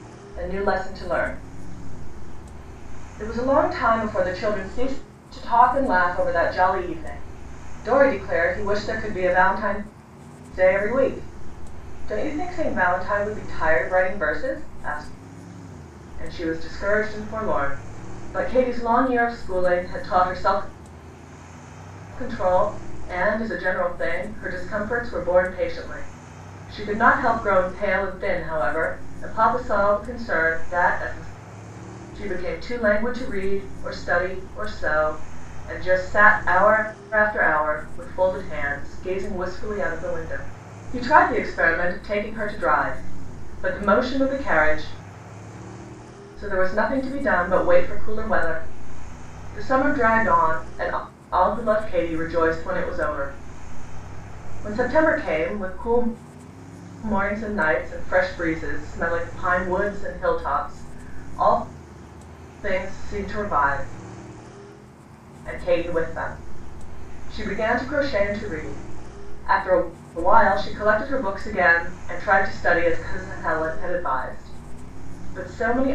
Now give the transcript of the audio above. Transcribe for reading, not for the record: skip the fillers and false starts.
A new lesson to learn. It was a long time before the children ceased to talk and laugh over that jolly evening. Dory declared he wished there could be a Valentine's Day every week. Don't you think St. Valentine would be tired of writing verses? Asked, and she was discouraged and forlorn. But Katie's long year of schooling had taught her self-control, and, as a general thing, her discomforts were borne patiently. She could not help growing pale and thin, however, and Papa saw with concern that, as she became too languid to read, or study, or sew, and just sat hour after hour with folded hands, gazing wistfully out of the window. He tried the experiment of taking her to drive, but the motion of the carriage, so there was nothing to be done but wait for cooler weather. The summer dragged on, and all who loved Katie rejoiced when it was over. When September came, with cool mornings and nights and fresh breezes, smelling of pine woods and hilltops, all things seemed to revive, and Katie with them. She began to crochet and to read. After a while, she collected her books again and tried to study as Cousin Helen had advised. But so many